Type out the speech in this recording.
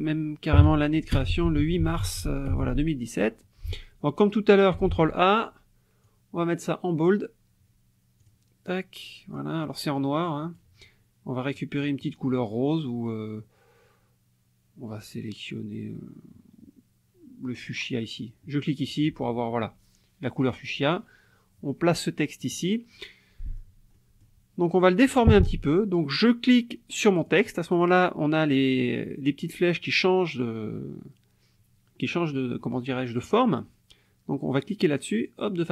même carrément l'année de création, le 8 mars voilà, 2017. Donc comme tout à l'heure, CTRL A, on va mettre ça en bold. Tac, voilà, alors c'est en noir. Hein. On va récupérer une petite couleur rose ou on va sélectionner le fuchsia ici. Je clique ici pour avoir voilà la couleur fuchsia. On place ce texte ici. Donc on va le déformer un petit peu. Donc je clique sur mon texte. À ce moment-là, on a les petites flèches qui changent de comment dirais-je de forme. Donc on va cliquer là-dessus, hop, de